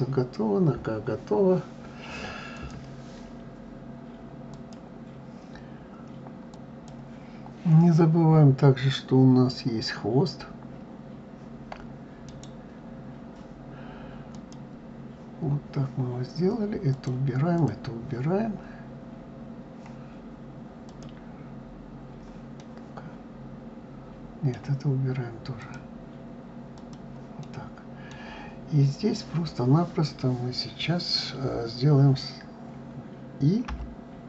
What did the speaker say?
Готово, нога готова. Не забываем также, что у нас есть хвост. Вот так мы его сделали. Это убираем, это убираем. Нет, это убираем тоже. Вот так. И здесь просто-напросто мы сейчас сделаем и